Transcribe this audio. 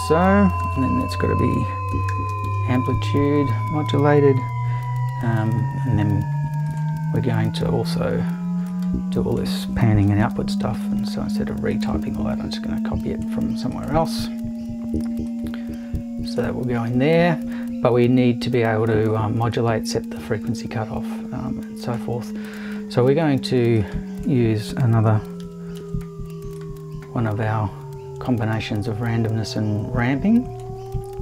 so, and then it's got to be amplitude modulated, and then we're going to also do all this panning and output stuff, and so instead of retyping all that, I'm just going to copy it from somewhere else. So that will go in there, but we need to be able to modulate, set the frequency cutoff, and so forth. So we're going to use another one of our combinations of randomness and ramping.